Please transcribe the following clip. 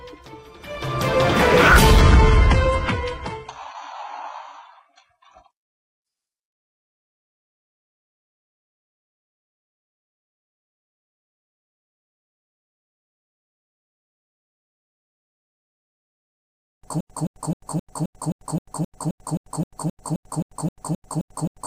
(no speech)